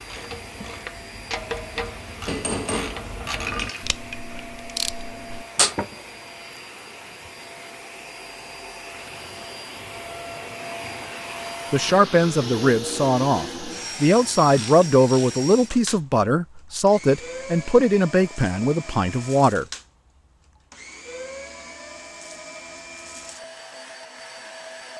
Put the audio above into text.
The sharp ends of the ribs sawn off. The outside rubbed over with a little piece of butter, salt it, and put it in a bake pan with a pint of water.